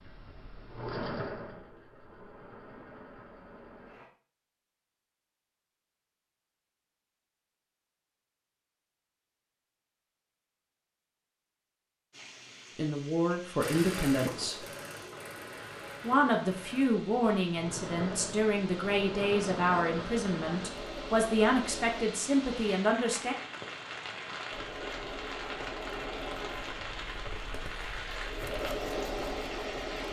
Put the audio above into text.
In the War for Independence. One of the few warning incidents during the grey days of our imprisonment was the unexpected sympathy and understanding.